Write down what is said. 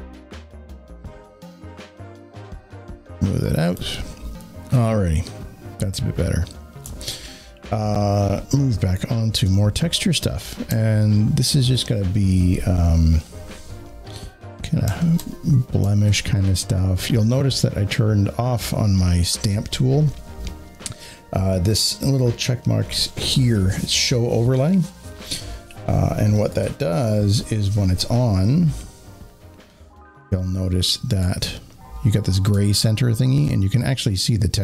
Move that out. Alrighty, that's a bit better. Move back on to more texture stuff, and this is just going to be kind of blemish kind of stuff. You'll notice that I turned off on my stamp tool this little check marks here, show overlay, and what that does is when it's on, you'll notice that you got this gray center thingy, and you can actually see the text